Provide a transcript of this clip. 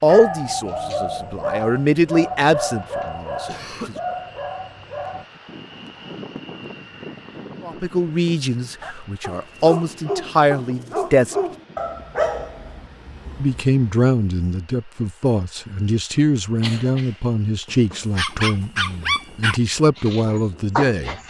All these sources of supply are admittedly absent from the universe. Tropical regions, which are almost entirely desert. Became drowned in the depth of thought, and his tears ran down upon his cheeks like torrent rain, and he slept a while of the day.